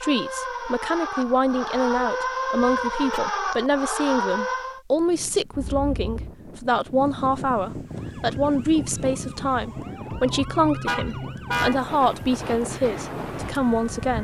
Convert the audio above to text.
streets, mechanically winding in and out among the people, but never seeing them, almost sick with longing for that 1/2 hour, that one brief space of time, when she clung to him, and her heart beat against his, to come once again.